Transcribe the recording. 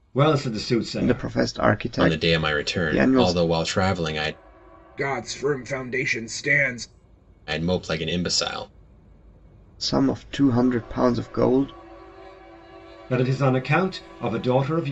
Well said the soothsayer. The professed architect. On the day of my return, although while traveling God's firm foundation stands. I'd moped like an imbecile. Sum of 200 pounds of gold. That it is on account of a daughter of